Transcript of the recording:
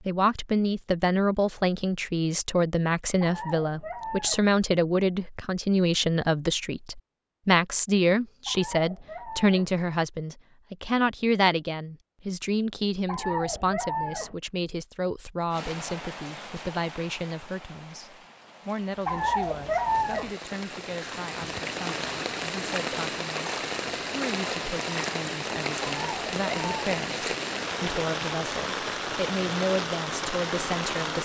They walked beneath the venerable flanking trees toward the Maxineff villa, which surmounted a wooded continuation of the street. "Max, dear," she said, turning to her husband, "I cannot hear that again." His dream keyed him to a responsiveness which made his throat throb in sympathy with the vibration of her tones. More nettled than she was, Duffy determined to get his cry out of her temper, and he said confidently, "You are used to taking advantage of everything. That isn't fair." And toward the vessel. It made no advance toward the center of the